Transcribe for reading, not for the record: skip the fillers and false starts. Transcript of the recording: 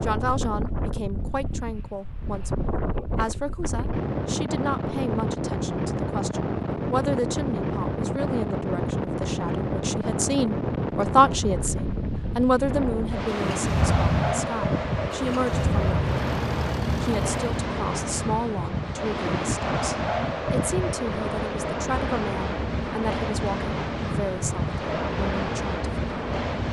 Jean Valjean became quite tranquil once more. As for Cosette, she did not pay much attention to the question whether the chimney pot was really in the direction of the shadow which she had seen, or thought she had seen, and whether the moon had been in the same spot in the sky. She emerged from the room. She had still to cross the small lawn to regain the steps. It seemed to her that it was the tread of a man, and that he was walking very softly when he tried to forget.